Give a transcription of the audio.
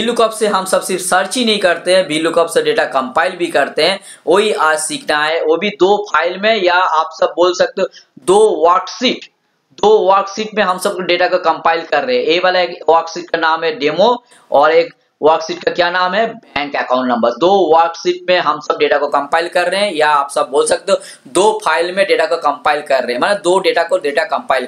VLOOKUP से हम सब सिर्फ सर्च ही नहीं करते हैं, VLOOKUP से डेटा कंपाइल भी करते हैं, वही आज सीखना है। वो भी 2 फाइल में, या आप सब बोल सकते हो 2 वर्कशीट में हम सब डेटा को कंपाइल कर रहे हैं। ये वाला एक वर्कशीट का नाम है डेमो और एक वर्कशीट का क्या नाम है, बैंक अकाउंट नंबर। 2 वर्कशीट में हम सब डेटा को कंपाइल कर रहे हैं, या आप सब बोल सकते हो 2 फाइल में डेटा को कंपाइल कर रहे हैं, मतलब 2 डेटा को कंपाइल